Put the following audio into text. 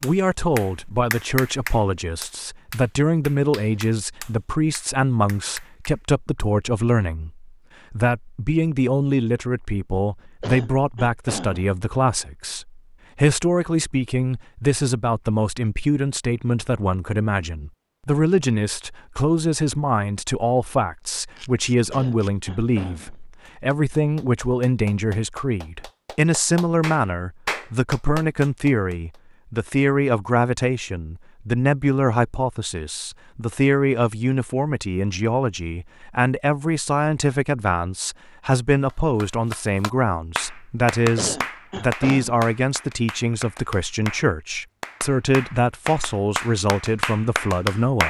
We are told by the church apologists that during the Middle Ages the priests and monks kept up the torch of learning, that, being the only literate people, they brought back the study of the classics. Historically speaking, this is about the most impudent statement that one could imagine. The religionist closes his mind to all facts which he is unwilling to believe, everything which will endanger his creed. In a similar manner, the Copernican theory, the theory of gravitation, the nebular hypothesis, the theory of uniformity in geology, and every scientific advance has been opposed on the same grounds, that is, that these are against the teachings of the Christian Church, asserted that fossils resulted from the flood of Noah.